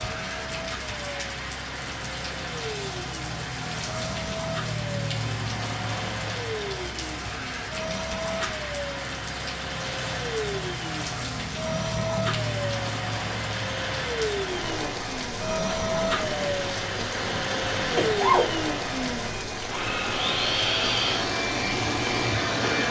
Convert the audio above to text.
(no speech)